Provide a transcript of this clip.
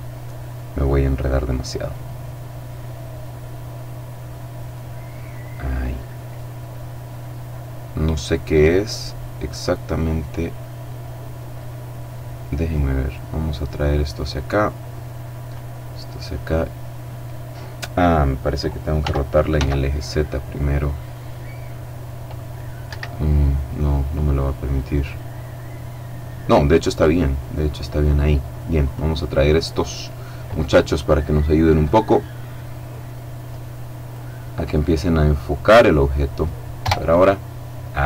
me voy a enredar demasiado. Ay. No sé qué es exactamente. Déjenme ver. Vamos a traer esto hacia acá. Esto hacia acá. Ah, me parece que tengo que rotarla en el eje Z primero. No me lo va a permitir. No, de hecho está bien. De hecho está bien ahí. Bien, vamos a traer estos muchachos para que nos ayuden un poco a que empiecen a enfocar el objeto. A ver ahora.